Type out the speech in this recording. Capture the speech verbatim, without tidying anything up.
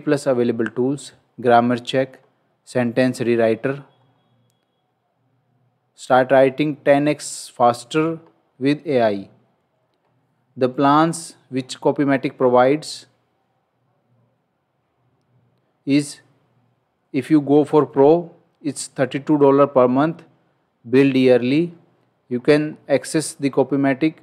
plus available tools, grammar check, sentence rewriter. Start writing ten x faster with A I. The plans which Copymatic provides is, if you go for Pro, it's thirty-two dollars per month, billed yearly. You can access the Copymatic